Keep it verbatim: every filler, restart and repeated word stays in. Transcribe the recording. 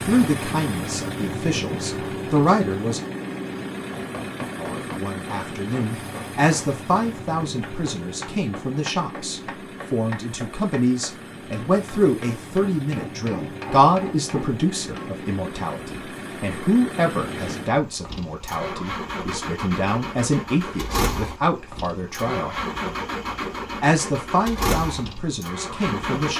Through the kindness of the officials, the rider was one afternoon as the five thousand prisoners came from the shops, formed into companies, and went through a thirty-minute drill. God is the producer of immortality, and whoever has doubts of immortality is written down as an atheist without farther trial. As the five thousand prisoners came from the